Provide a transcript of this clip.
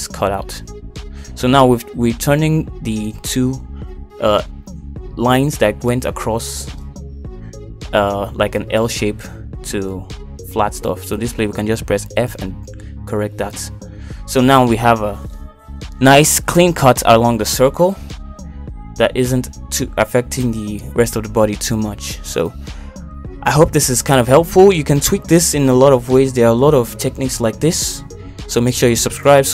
cut out. So now we're turning the two lines that went across like an L shape to flat stuff. So this place we can just press F and correct that. So now we have a nice clean cut along the circle that isn't too affecting the rest of the body too much. So I hope this is kind of helpful. You can tweak this in a lot of ways. There are a lot of techniques like this, so make sure you subscribe.